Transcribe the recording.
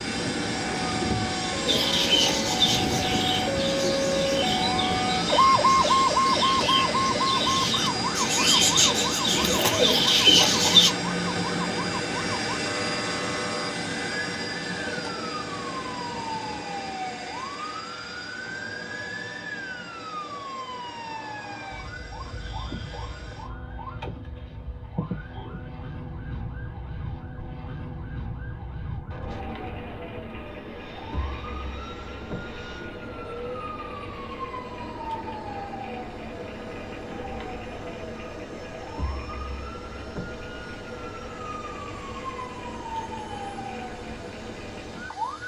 (no speech)